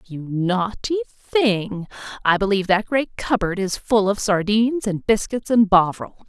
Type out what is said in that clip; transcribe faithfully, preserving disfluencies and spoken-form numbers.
You naughty thing! I believe that great cupboard is full of sardines and biscuits and Bovril.